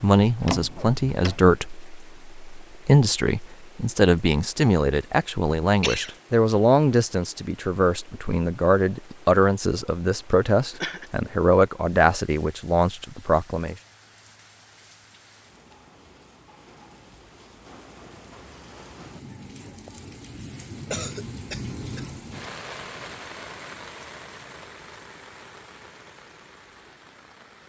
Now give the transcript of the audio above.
Money was as plenty as dirt. Industry, instead of being stimulated, actually languished. There was a long distance to be traversed between the guarded utterances of this protest and the heroic audacity which launched the proclamation.